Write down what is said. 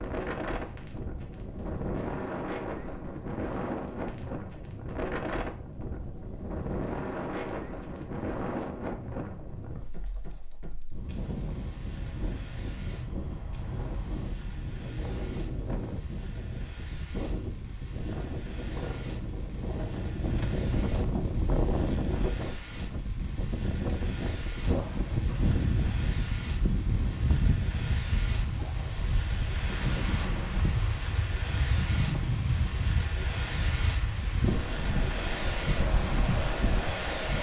(no speech)